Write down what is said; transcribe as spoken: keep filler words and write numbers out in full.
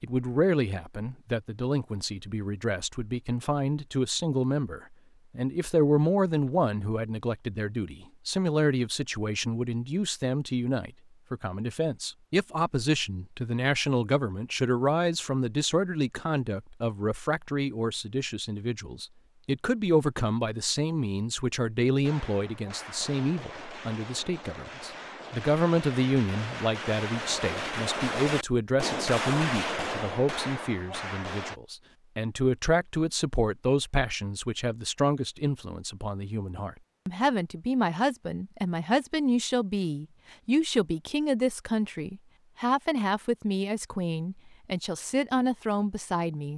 It would rarely happen that the delinquency to be redressed would be confined to a single member, and if there were more than one who had neglected their duty, similarity of situation would induce them to unite for common defense. If opposition to the national government should arise from the disorderly conduct of refractory or seditious individuals, it could be overcome by the same means which are daily employed against the same evil under the state governments. The government of the Union, like that of each state, must be able to address itself immediately to the hopes and fears of individuals, and to attract to its support those passions which have the strongest influence upon the human heart. From heaven to be my husband, and my husband you shall be. You shall be king of this country, half and half with me as queen, and shall sit on a throne beside me.